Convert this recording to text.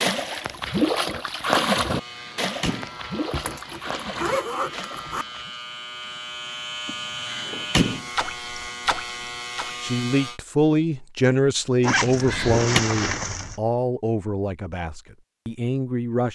She leaked fully, generously, overflowingly, all over like a basket. The angry rush